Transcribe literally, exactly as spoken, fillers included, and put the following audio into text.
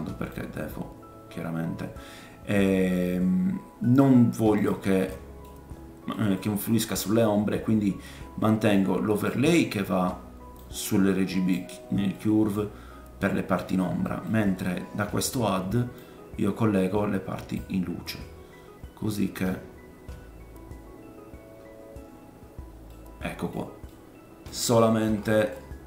perché devo, chiaramente. E non voglio che, eh, che influisca sulle ombre, quindi mantengo l'overlay che va sulle R G B curve per le parti in ombra, mentre da questo add io collego le parti in luce, così che, ecco qua, solamente